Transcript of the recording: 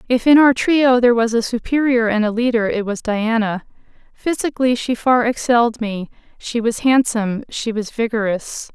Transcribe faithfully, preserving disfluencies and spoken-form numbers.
If in our trio there was a superior and a leader, it was Diana. Physically, she far excelled me. She was handsome, she was vigorous.